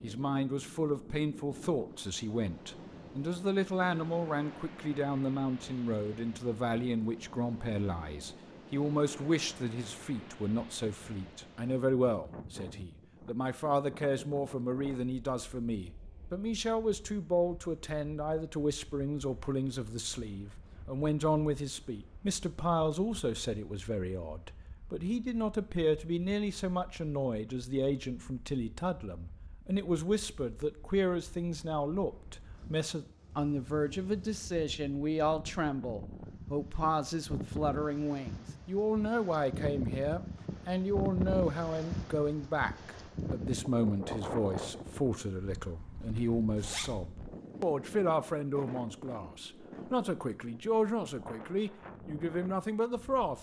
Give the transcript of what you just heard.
His mind was full of painful thoughts as he went, and as the little animal ran quickly down the mountain road into the valley in which Grand-Père lies, he almost wished that his feet were not so fleet. "I know very well," said he, "that my father cares more for Marie than he does for me." But Michel was too bold to attend either to whisperings or pullings of the sleeve, and went on with his speech. Mr. Piles also said it was very odd, but he did not appear to be nearly so much annoyed as the agent from Tillietudlem, and it was whispered that, queer as things now looked, Messer... On the verge of a decision, we all tremble. Hope pauses with fluttering wings. You all know why I came here, and you all know how I'm going back. At this moment his voice faltered a little, and he almost sobbed. George, fill our friend Ormond's glass. Not so quickly, George, not so quickly. You give him nothing but the froth.